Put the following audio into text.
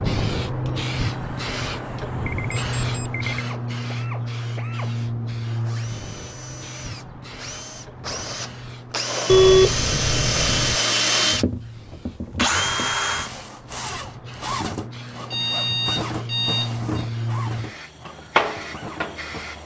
(no speech)